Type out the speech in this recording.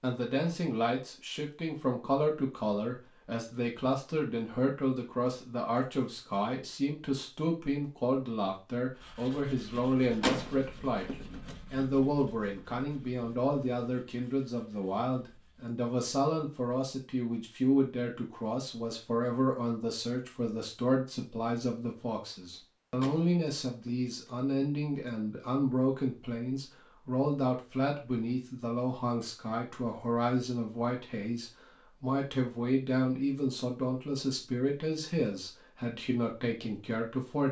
and the dancing lights shifting from color to color as they clustered and hurtled across the arch of sky seemed to stoop in cold laughter over his lonely and desperate plight. And the wolverine, cunning beyond all the other kindreds of the wild, and of a sullen ferocity which few would dare to cross, was forever on the search for the stored supplies of the foxes. The loneliness of these unending and unbroken plains rolled out flat beneath the low-hung sky to a horizon of white haze, might have weighed down even so dauntless a spirit as his, had he not taken care to forge